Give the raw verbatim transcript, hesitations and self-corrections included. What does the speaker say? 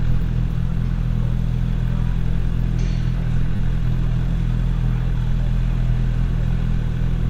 (no speech)